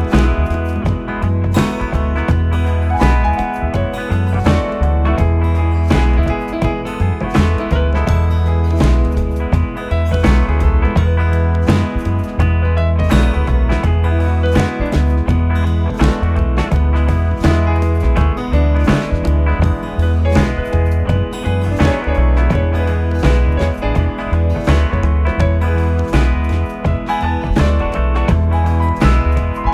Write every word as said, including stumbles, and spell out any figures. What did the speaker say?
(no speech)